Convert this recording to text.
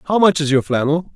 How much is your flannel?